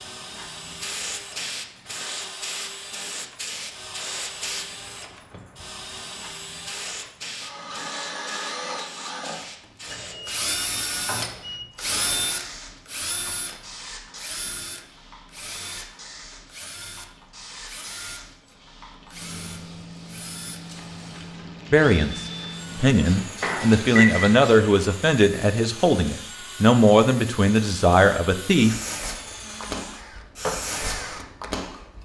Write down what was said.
Variance, opinion, and the feeling of another who is offended at his holding it, no more than between the desire of a thief